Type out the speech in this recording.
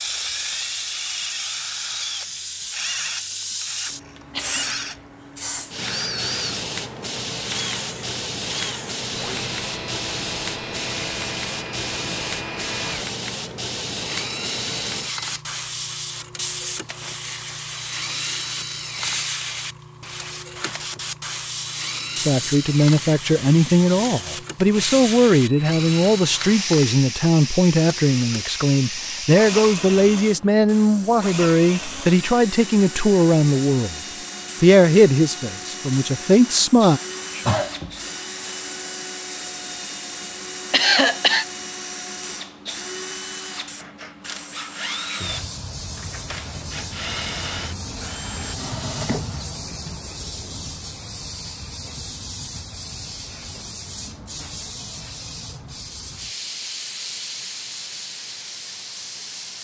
Factory to manufacture anything at all. But he was so worried at having all the street boys in the town point after him and exclaim, "There goes the laziest man in Waterbury," that he tried taking a tour around the world. Pierre hid his face, from which a faint smile